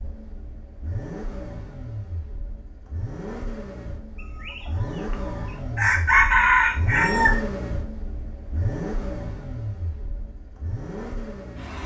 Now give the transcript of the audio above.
(no speech)